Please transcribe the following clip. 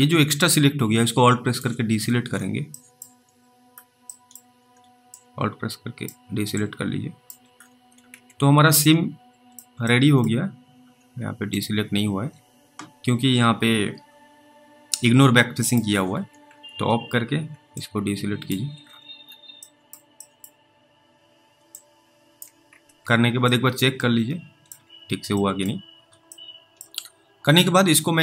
ये जो extra select हो गया इसको ऑल्ट प्रेस करके डीसिलेक्ट करेंगे, ऑल्ट प्रेस करके डीसिलेक्ट कर लीजिए। तो हमारा सिम रेडी हो गया। यहाँ पे डीसिलेक्ट नहीं हुआ है क्योंकि यहाँ पे इग्नोर बैक ट्रेसिंग किया हुआ है। तो ऑफ करके इसको डीसिलेक्ट कीजिए। करने के बाद एक बार चेक कर लीजिए ठीक से हुआ कि नहीं। करने के बाद इसको मैं